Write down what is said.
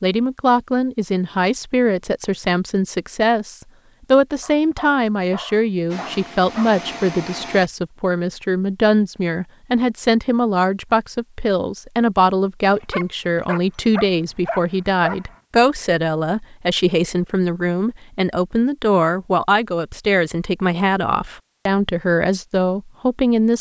Lady Maclaughlan is in high spirits at Sir Sampson's success, though at the same time, I assure you, she felt much for the distress of poor Mr. Dunsmuir, and had sent him a large box of pills and a bottle of gout tincture only 2 days before he died. "Go," said Ella, as she hastened from the room, "and open the door, while I go upstairs and take my hat off," down to her, as though, hoping in this